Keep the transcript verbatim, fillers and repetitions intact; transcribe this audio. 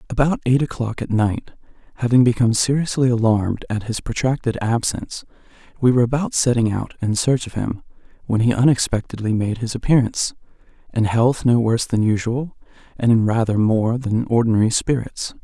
About eight o'clock at night, having become seriously alarmed at his protracted absence, we were about setting out in search of him, when he unexpectedly made his appearance, in health no worse than usual, and in rather more than ordinary spirits.